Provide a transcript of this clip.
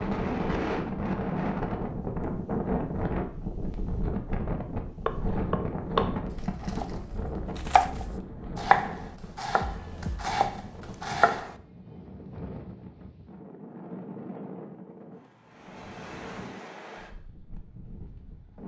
(no speech)